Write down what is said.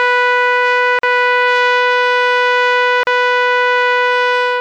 (no speech)